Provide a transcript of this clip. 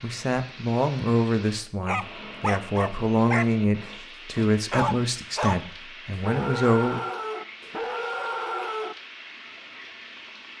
We sat long over this one, therefore prolonging it to its utmost extent, and when it was over,